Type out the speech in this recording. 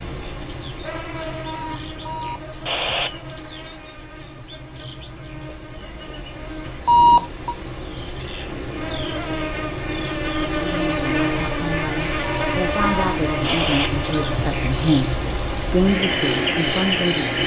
They found out there was an agency she was expecting him. Danger 2, confirmed danger 2.